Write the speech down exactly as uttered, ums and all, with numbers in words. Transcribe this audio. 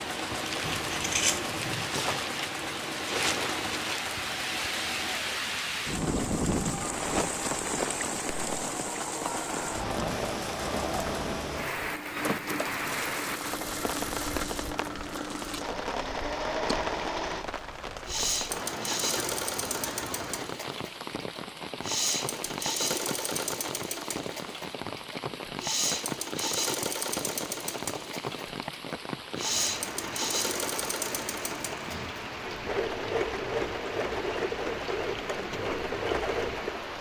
(no speech)